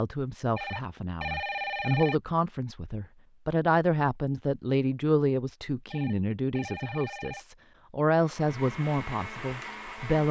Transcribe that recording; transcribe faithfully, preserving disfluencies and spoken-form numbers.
to himself for half an hour and hold a conference with her, but it either happened that Lady Julia was too keen in her duties as a hostess, or else, as was more possible, Bella